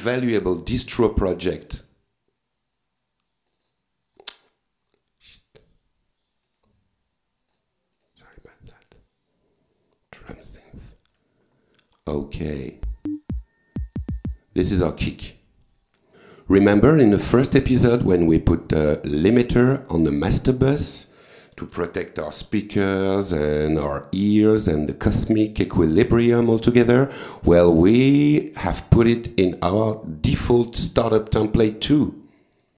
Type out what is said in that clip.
valuable distro project. Sorry about that. Drum synth. Okay. This is our kick. Remember in the first episode when we put a limiter on the master bus to protect our speakers and our ears and the cosmic equilibrium altogether? Well, we have put it in our default startup template too.